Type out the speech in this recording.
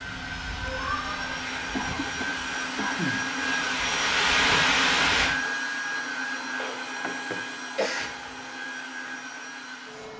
(no speech)